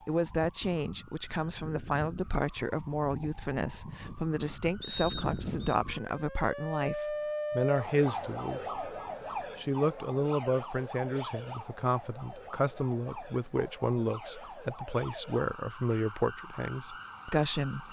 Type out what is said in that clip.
It was that change which comes from the final departure of moral youthfulness, from the distinct self-conscious adoption of a part in life. Men are his to woo. She looked a little above Prince Andrew's head with the confident, accustomed look with which one looks at the place where a familiar portrait hangs. Discussion.